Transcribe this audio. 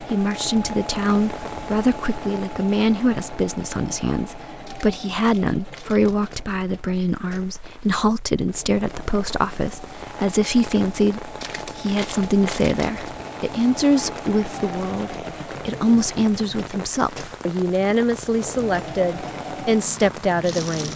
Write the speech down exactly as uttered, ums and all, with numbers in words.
He marched into the town rather quickly, like a man who has business on his hands. But he had none, for he walked by the Brandon Arms and halted and stared at the post office, as if he fancied he had something to say there. It answers with the world. It almost answers with himself. Unanimously selected and stepped out of the ring.